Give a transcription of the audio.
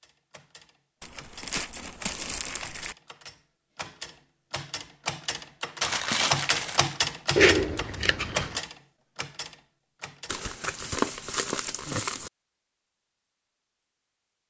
(no speech)